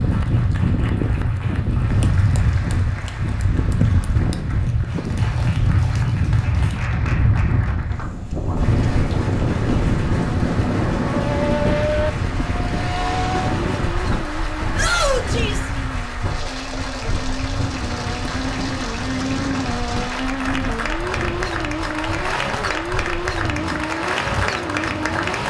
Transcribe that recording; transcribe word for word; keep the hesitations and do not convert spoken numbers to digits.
(no speech)